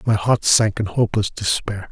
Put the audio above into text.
My heart sank in hopeless despair.